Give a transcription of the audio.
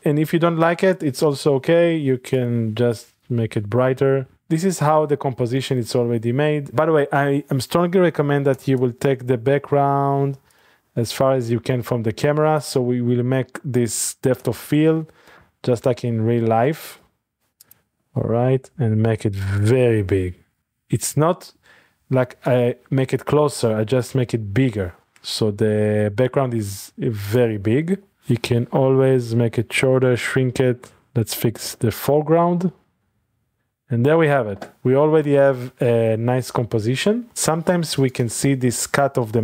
And if you don't like it, it's also okay. You can just make it brighter. This is how the composition is already made. By the way, I strongly recommend that you will take the background as far as you can from the camera. So we will make this depth of field just like in real life. All right, and make it very big. It's not like I make it closer, I just make it bigger. So the background is very big. You can always make it shorter, shrink it. Let's fix the foreground. And there we have it. We already have a nice composition. Sometimes we can see this cut of the